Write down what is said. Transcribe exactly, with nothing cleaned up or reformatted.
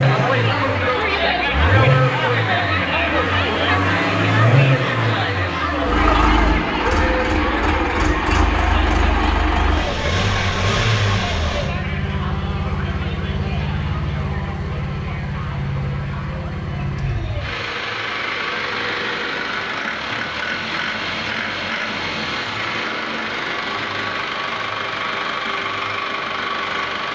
(no speech)